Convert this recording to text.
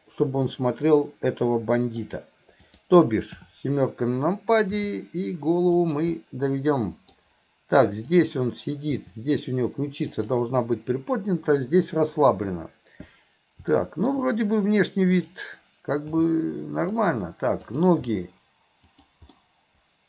чтобы он смотрел этого бандита. То бишь, семерка на лампаде, и голову мы доведем. Так, здесь он сидит, здесь у него ключица должна быть приподнята, здесь расслаблена. Так, ну вроде бы внешний вид как бы нормально. Так, ноги